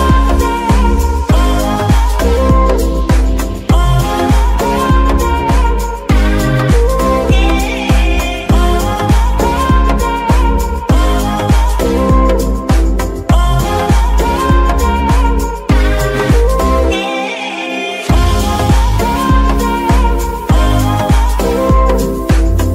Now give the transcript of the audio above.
(no speech)